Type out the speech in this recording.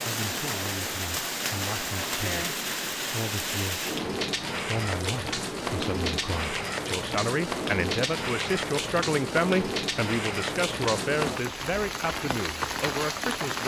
I've been so angry and lacking care all this year, all my life, he suddenly cried. Your salary and endeavor to assist your struggling family, and we will discuss your affairs this very afternoon over a Christmas